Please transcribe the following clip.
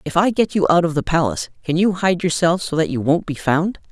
If I get you out of the palace, can you hide yourself so that you won't be found?"